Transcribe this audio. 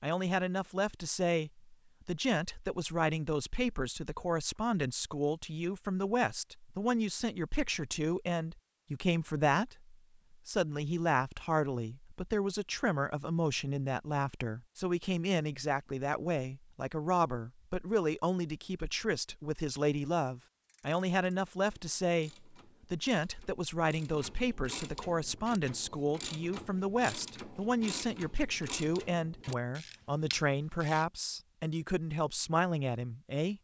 I only had enough left to say, "The gent that was writing those papers to the correspondence school to you from the West, the one you sent your picture to, and you came for that?" Suddenly he laughed heartily, but there was a tremor of emotion in that laughter. "So he came in exactly that way, like a robber, but really only to keep a tryst with his lady love." I only had enough left to say, "The gent that was writing those papers to the correspondence school to you from the West, the one you sent your picture to, and where? On the train, perhaps? And you couldn't help smiling at him, eh?"